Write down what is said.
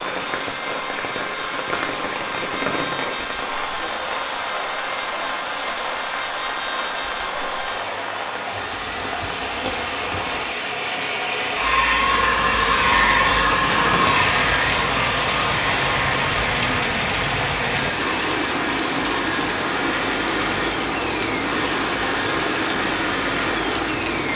(no speech)